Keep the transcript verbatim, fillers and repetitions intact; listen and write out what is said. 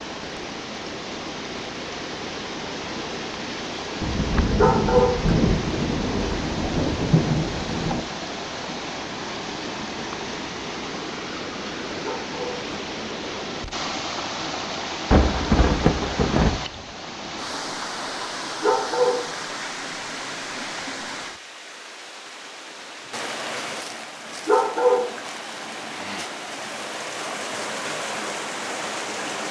(no speech)